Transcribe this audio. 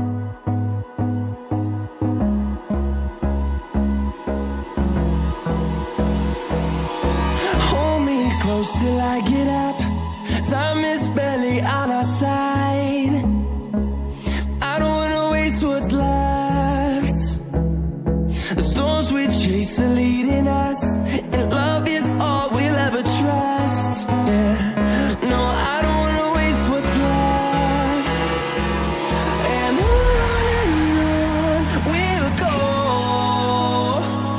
Hold me close till I get up. Time is barely on our side. I don't wanna waste what's left. The storms we chase are leading us, and love is all we'll ever trust. Yeah, no, I don't wanna waste what's left. And on we'll go.